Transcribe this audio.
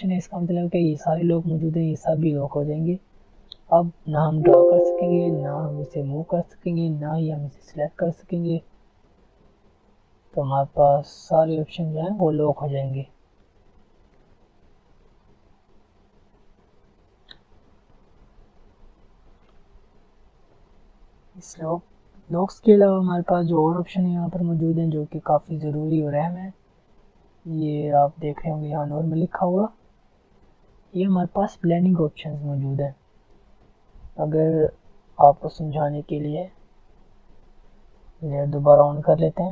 इसका मतलब कि ये सारे लोग मौजूद हैं, ये सभी लॉक हो जाएंगे। अब ना हम ड्रॉ कर सकेंगे, ना हम इसे मूव कर सकेंगे, ना ही हम इसे सिलेक्ट कर सकेंगे। तो हमारे पास सारे ऑप्शन जो हैं वो लॉक हो जाएंगे। इस लॉक्स के अलावा हमारे पास जो और ऑप्शन है यहाँ पर मौजूद हैं जो कि काफ़ी ज़रूरी और अहम है, ये आप देख रहे होंगे यहाँ नॉर्मल लिखा हुआ, ये हमारे पास ब्लेंडिंग ऑप्शन मौजूद हैं। अगर आपको समझाने के लिए लेयर दोबारा ऑन कर लेते हैं।